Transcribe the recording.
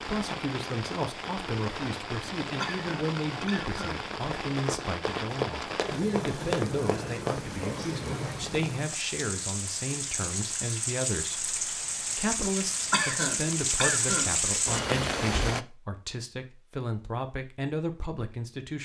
Prosecutors themselves often refuse to proceed, and even when they do proceed, often in spite of the law, really defend those they ought to be accused of, which they have shares on the same terms as the others. Capitalists expend a part of their capital on educational, artistic, philanthropic, and other public institutions.